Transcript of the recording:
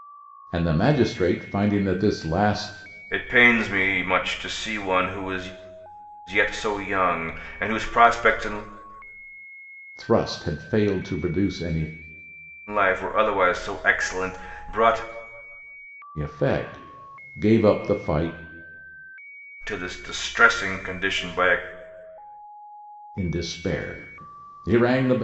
And the magistrate, finding that this last "It pains me much to see one who is yet so young, and whose prospects in thrust had failed to produce any life were otherwise so excellent, brought the effect, gave up the fight to this distressing condition by in despair. He rang the